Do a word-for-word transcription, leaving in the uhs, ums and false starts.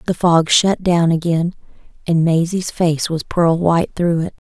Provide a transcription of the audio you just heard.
The fog shut down again, and Maisie's face was pearl white through it.